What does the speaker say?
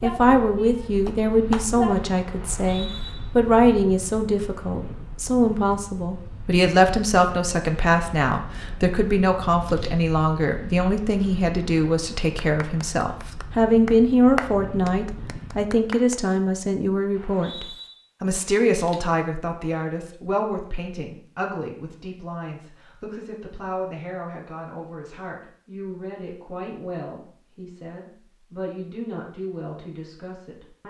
If I were with you, there would be so much I could say, but writing is so difficult, so impossible. But he had left himself no second path now. There could be no conflict any longer. The only thing he had to do was to take care of himself. Having been here a fortnight, I think it is time I sent you a report. A mysterious old tiger, thought the artist, well worth painting, ugly, with deep lines. Looks as if the plow and the harrow had gone over his heart. You read it quite well, he said, but you do not do well to discuss it.